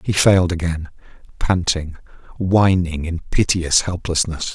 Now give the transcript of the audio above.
He failed again, panting, whining in piteous helplessness.